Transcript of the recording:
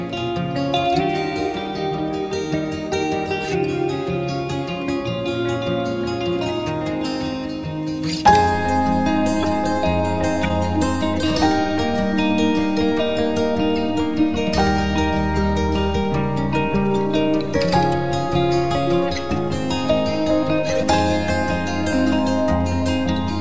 (no speech)